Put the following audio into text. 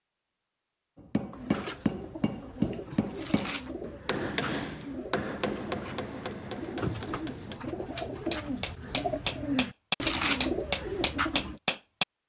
(no speech)